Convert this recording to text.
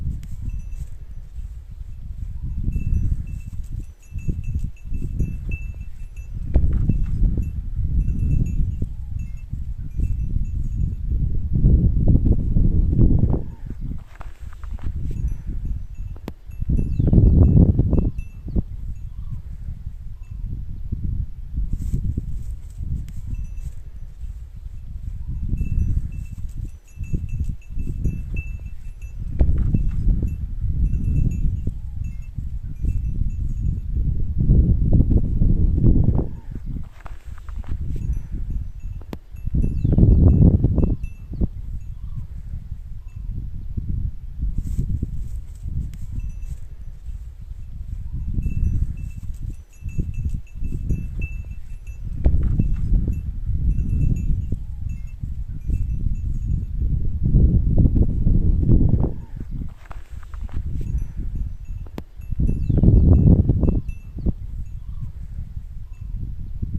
(no speech)